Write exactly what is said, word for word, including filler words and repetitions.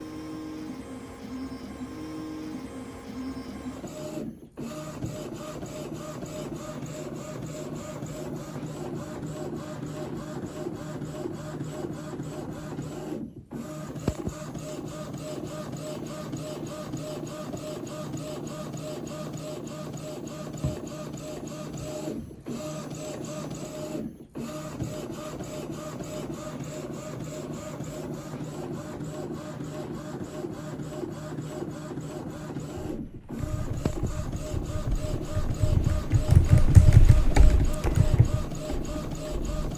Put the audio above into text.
(no speech)